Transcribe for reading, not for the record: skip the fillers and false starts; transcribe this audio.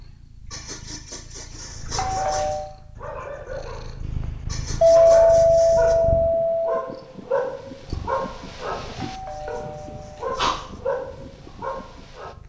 (no speech)